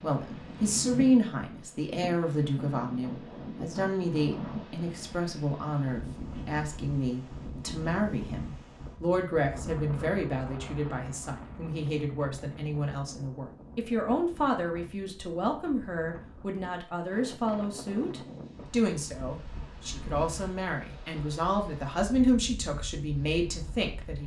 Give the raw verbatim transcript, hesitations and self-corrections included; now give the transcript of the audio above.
Well then, His Serene Highness, the heir of the Duke of Omnium, has done me the inexpressible honor of asking me to marry him. Lord Grex had been very badly treated by his son, whom he hated worse than anyone else in the world. If your own father refused to welcome her, would not others follow suit? Doing so, she could also marry, and resolve that the husband whom she took should be made to think that he